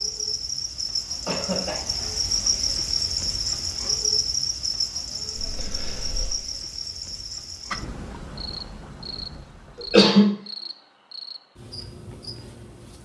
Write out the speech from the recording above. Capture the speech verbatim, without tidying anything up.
(no speech)